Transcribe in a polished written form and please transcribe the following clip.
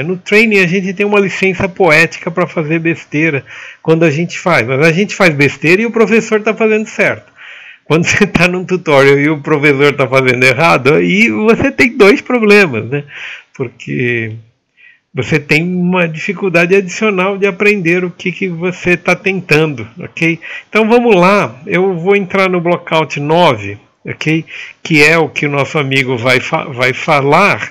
No training a gente tem uma licença poética para fazer besteira quando a gente faz. Mas a gente faz besteira e o professor está fazendo certo. Quando você está num tutorial e o professor está fazendo errado, aí você tem dois problemas, né? Porque você tem uma dificuldade adicional de aprender o que você está tentando, ok? Então vamos lá, eu vou entrar no Blockout 9, ok? Que é o que o nosso amigo vai falar.